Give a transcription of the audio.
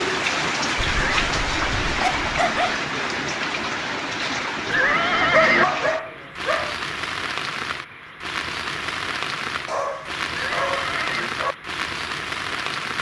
(no speech)